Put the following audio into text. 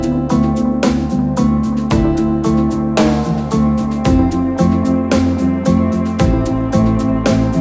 (no speech)